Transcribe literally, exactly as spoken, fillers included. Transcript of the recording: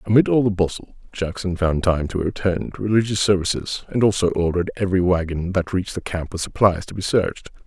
Amid all the bustle, Jackson found time to attend religious services and also ordered every wagon that reached the camp with supplies to be searched.